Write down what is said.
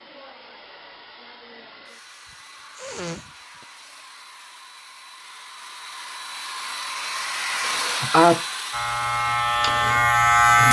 Ah,